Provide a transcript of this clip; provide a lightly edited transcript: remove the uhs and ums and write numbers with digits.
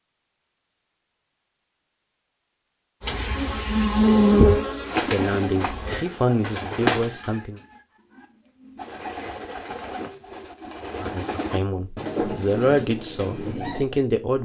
The landing. He found Mrs. Bill was stamping. Mr. Simon. The lawyer did so, thinking the old